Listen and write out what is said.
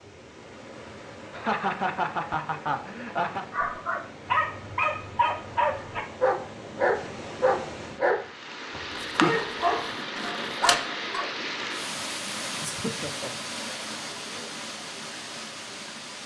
(no speech)